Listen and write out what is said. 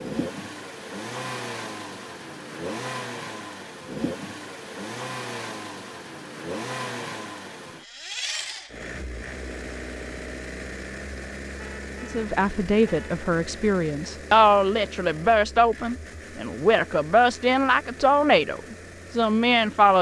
Affidavit of her experience. All literally burst open, and Whitaker burst in like a tornado. Some men followed